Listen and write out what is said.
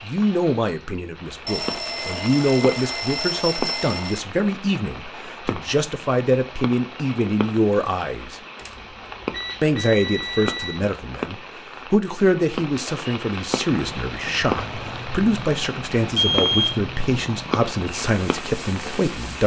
You know my opinion of Miss Brooker, and you know what Miss Brooker herself has done this very evening to justify that opinion even in your eyes. Anxiety at first to the medical men, who declared that he was suffering from a serious nervous shock, produced by circumstances about which their patient's obstinate silence kept them quite in the dark.